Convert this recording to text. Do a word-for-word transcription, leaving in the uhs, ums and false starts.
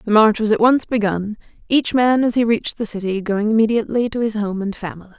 The march was at once begun, each man as he reached the city going immediately to his home and family.